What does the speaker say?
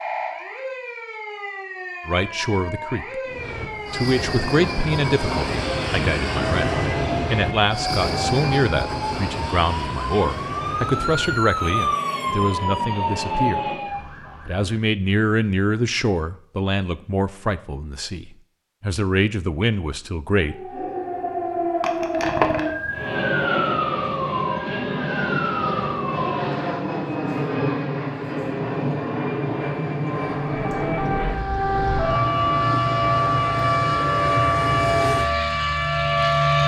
right shore of the creek, to which with great pain and difficulty I guided my friend, and at last got so near that, reaching ground with my oar, I could thrust her directly in. There was nothing of this appeared, but as we made nearer and nearer the shore, the land looked more frightful than the sea, as the rage of the wind was still great.